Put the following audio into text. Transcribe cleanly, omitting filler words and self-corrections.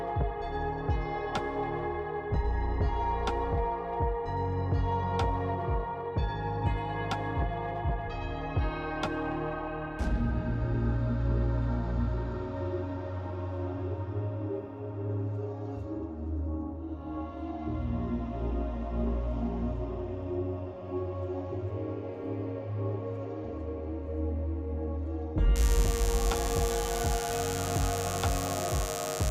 (no speech)